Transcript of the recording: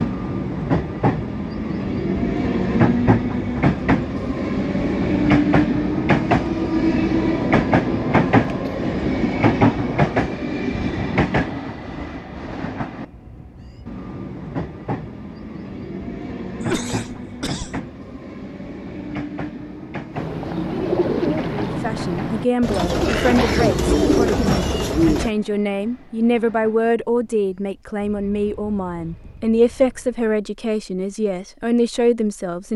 A gambler, a friend of race, a prodigal. I change your name, you never by word or deed make claim on me or mine. And the effects of her education as yet only show themselves in